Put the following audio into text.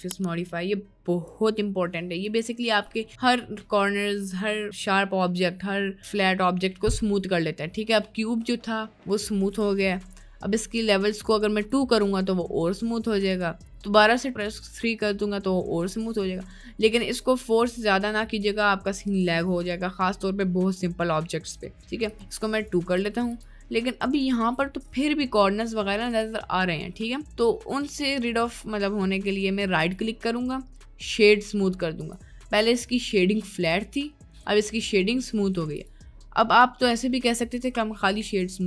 Surface modify, ये बहुत important है। ये बेसिकली आपके हर कॉर्नर्स, हर शार्प ऑब्जेक्ट, हर फ्लैट ऑब्जेक्ट को स्मूथ कर लेता है। ठीक है, अब क्यूब जो था वो स्मूथ हो गया। अब इसकी लेवल्स को अगर मैं 2 करूँगा तो वो और स्मूथ हो जाएगा, दोबारा से प्रेस 3 कर दूंगा तो और स्मूथ हो जाएगा। लेकिन इसको फोर्स ज़्यादा ना कीजिएगा, आपका सीन लैग हो जाएगा, ख़ास तौर पे बहुत सिंपल ऑब्जेक्ट्स पे। ठीक है, इसको मैं 2 कर लेता हूँ। लेकिन अभी यहाँ पर तो फिर भी कॉर्नर्स वगैरह नज़र आ रहे हैं। ठीक है, तो उनसे रीड ऑफ मतलब होने के लिए मैं राइट क्लिक करूँगा, शेड स्मूथ कर दूँगा। पहले इसकी शेडिंग फ्लैट थी, अब इसकी शेडिंग स्मूथ हो गई है। अब आप तो ऐसे भी कह सकते थे कि हम खाली शेड